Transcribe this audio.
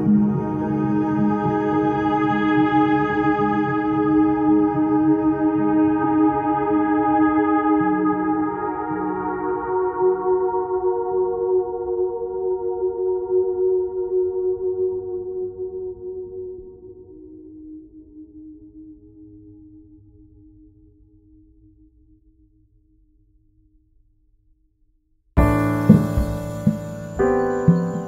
(no speech)